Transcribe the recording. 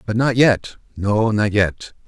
But not yet. No, not yet.